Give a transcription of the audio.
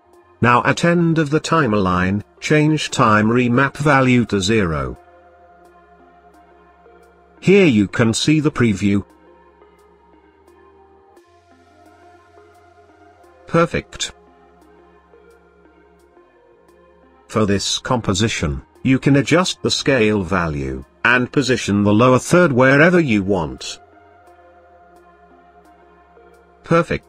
Now at end of the timeline, change time remap value to 0. Here you can see the preview. Perfect. For this composition, you can adjust the scale value, and position the lower third wherever you want. Perfect.